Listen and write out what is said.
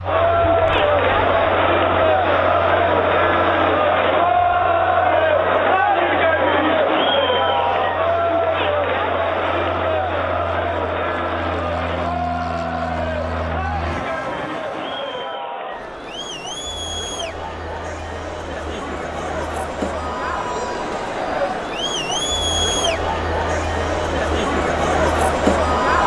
(no speech)